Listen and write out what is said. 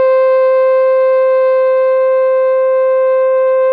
(no speech)